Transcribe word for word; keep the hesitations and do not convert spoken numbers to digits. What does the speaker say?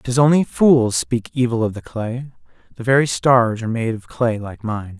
'Tis only fools speak evil of the clay. The very stars are made of clay like mine.